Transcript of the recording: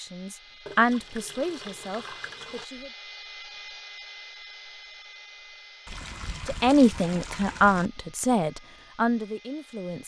and persuaded herself that she had to anything that her aunt had said under the influence